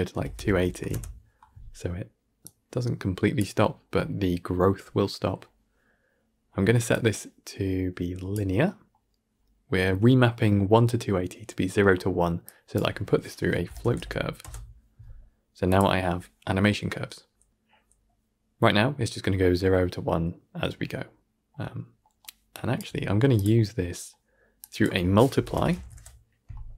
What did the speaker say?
like 280, so it doesn't completely stop, but the growth will stop. I'm going to set this to be linear. We're remapping 1 to 280 to be 0 to 1 so that I can put this through a float curve. So now I have animation curves. Right now it's just going to go 0 to 1 as we go. And actually I'm going to use this through a multiply